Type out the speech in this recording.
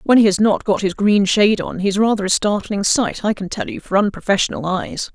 When he has not got his green shade on, he's rather a startling sight, I can tell you, for unprofessional eyes.